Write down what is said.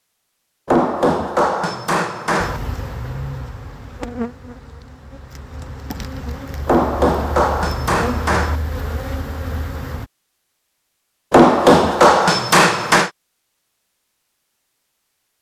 (no speech)